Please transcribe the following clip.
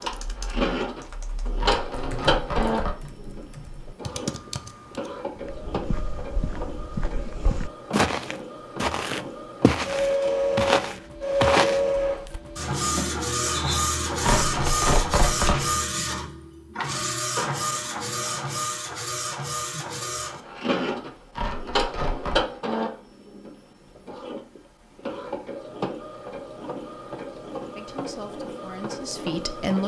Myself to Florence's feet and look